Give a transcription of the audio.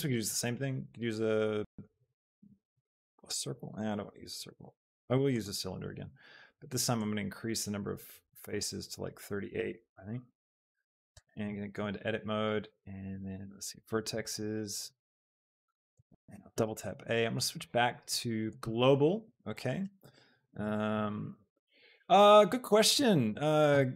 we could use the same thing. We could use a circle. I don't want to use a circle. I will use a cylinder again, but this time I'm going to increase the number of faces to like 38, I think. And I'm going to go into edit mode, and then let's see, vertexes, and I'll double tap A. I'm going to switch back to global. Okay. Good question.